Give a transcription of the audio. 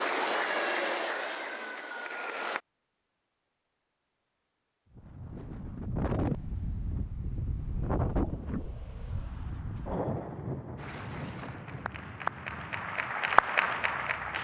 (no speech)